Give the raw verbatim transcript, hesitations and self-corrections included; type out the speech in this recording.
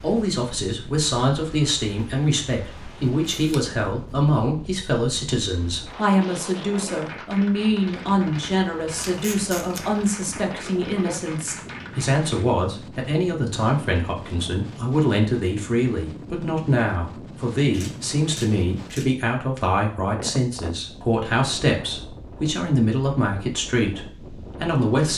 All these offices were signs of the esteem and respect in which he was held among his fellow citizens. I am a seducer, a mean, ungenerous seducer of unsuspecting innocence. His answer was, at any other time, friend Hopkinson, I would lend to thee freely, but not now, for thee seems to me to be out of thy right senses. Courthouse steps, which are in the middle of Market Street, and on the west